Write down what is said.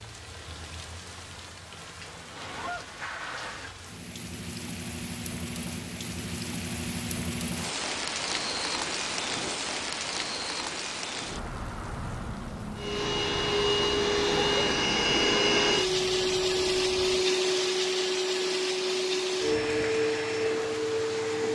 (no speech)